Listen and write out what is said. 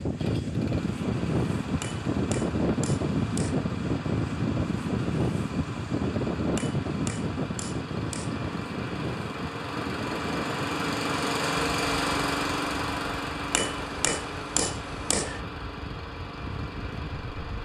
(no speech)